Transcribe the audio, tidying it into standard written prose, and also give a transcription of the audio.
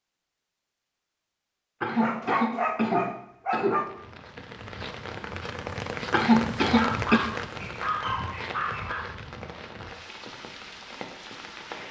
(no speech)